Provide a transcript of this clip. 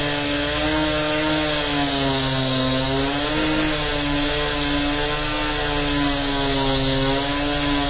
(no speech)